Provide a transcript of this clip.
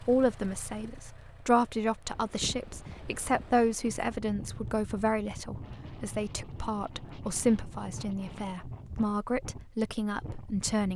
All of them are sailors, drafted off to other ships, except those whose evidence would go for very little, as they took part or sympathised in the affair. Margaret, looking up and turning